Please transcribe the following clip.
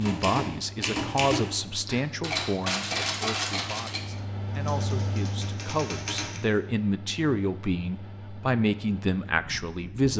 new bodies is a cause of substantial forms of earthly bodies, and also gives to colors their immaterial being by making them actually visible.